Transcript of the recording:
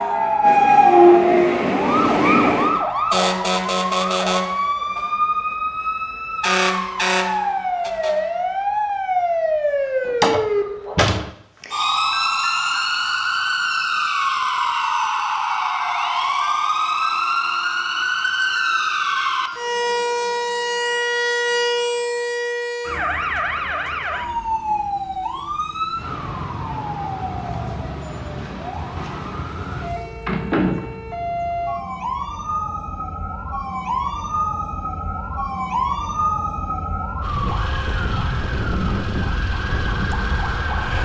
(no speech)